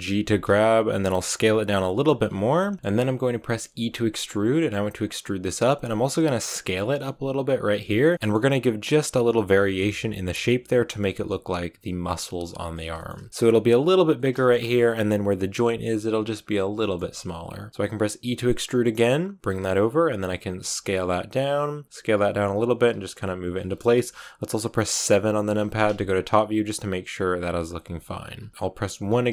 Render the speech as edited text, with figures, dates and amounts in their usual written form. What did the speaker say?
G to grab, and then I'll scale it down a little bit more. And then I'm going to press E to extrude, and I want to extrude this up. And I'm also going to scale it up a little bit right here. And we're going to give just a little variation in the shape there to make it look like the muscles on the arm. So it'll be a little bit bigger right here, and then where the joint is, it'll just be a little bit smaller. So I can press E to extrude again, bring that over, and then I can scale that down a little bit, and just kind of move it into place. Let's also press 7 on the numpad to go to top view just to make sure that I was looking fine. I'll press 1 again